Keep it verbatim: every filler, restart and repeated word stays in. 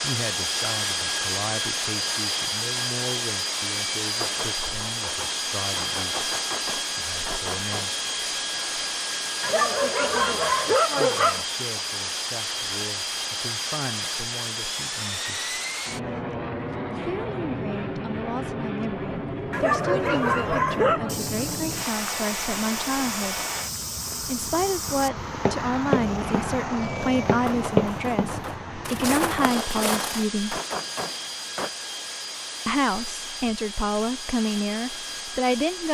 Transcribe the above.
We had decided that Calliope K two should no more rent the echoes of Quicksand with his strident weeks. He had four men. One man shared for the sack war of confinement from one of the sequences. Clearly engraved on the walls of my memory, there still hangs a picture of the great great house where I spent my childhood. In spite of what, to our mind, was a certain quaint oddness in her dress, it could not hide Paula's beauty. A house, answered Paula, coming nearer, but I didn't go